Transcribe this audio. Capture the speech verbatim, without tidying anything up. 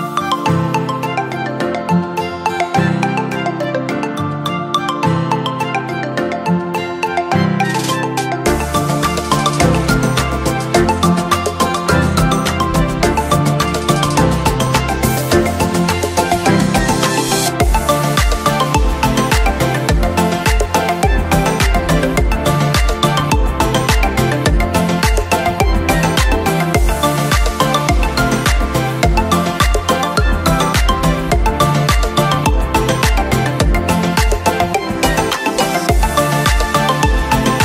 (no speech)